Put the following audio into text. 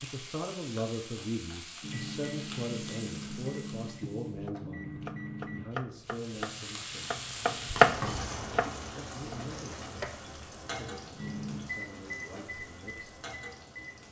At the thought of a lover for Vivi, a sudden flood of anger poured across the old man's body, behind the still neck of his chair. "What do you mean, everything?" said the sound of his white, thin lips.